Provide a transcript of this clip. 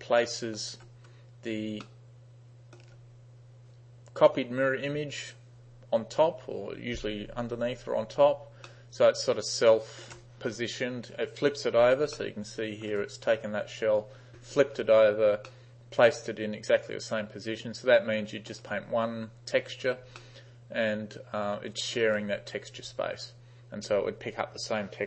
places the copied mirror image on top, or usually underneath or on top, so it's sort of self-positioned. It flips it over, so you can see here it's taken that shell, flipped it over, placed it in exactly the same position. So that means you just paint one texture and it's sharing that texture space, and so it would pick up the same texture